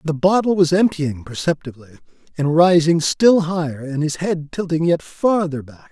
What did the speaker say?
The bottle was emptying perceptibly, and rising still higher, and his head tilting yet farther back.